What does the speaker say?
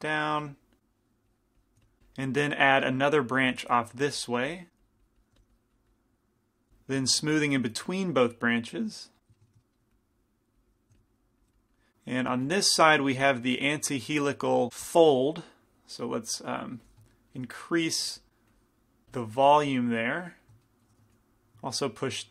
down, and then add another branch off this way. Then smoothing in between both branches. And on this side we have the anti-helical fold, so let's increase the volume there. Also push